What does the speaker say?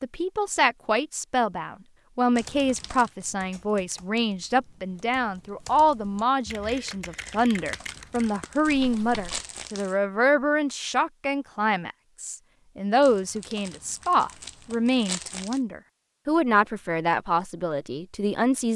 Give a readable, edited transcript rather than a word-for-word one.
The people sat quite spellbound, while McKay's prophesying voice ranged up and down through all the modulations of thunder, from the hurrying mutter to the reverberant shock and climax, and those who came to scoff remained to wonder. Who would not prefer that possibility to the unseasoned